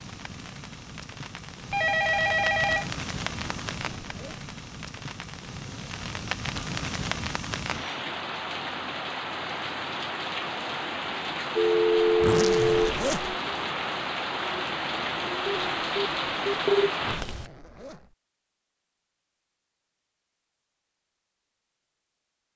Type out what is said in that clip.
(no speech)